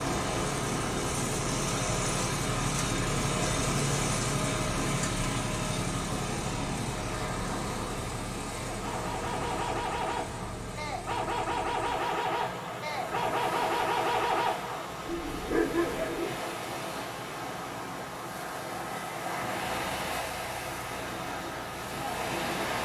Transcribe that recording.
(no speech)